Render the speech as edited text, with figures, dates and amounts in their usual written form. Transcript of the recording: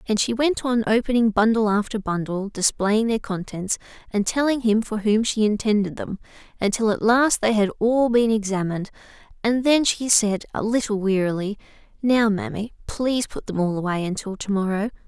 And she went on opening bundle after bundle, displaying their contents, and telling him for whom she intended them, until at last they had all been examined, and then she said, a little wearily, "Now, Mammy, please put them all away until tomorrow.